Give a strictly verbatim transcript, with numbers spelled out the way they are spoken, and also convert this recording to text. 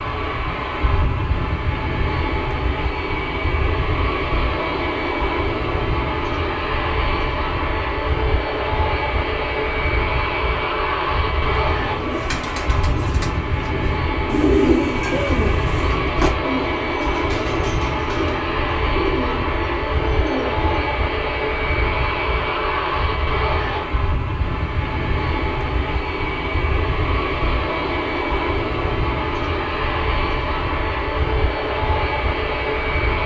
(no speech)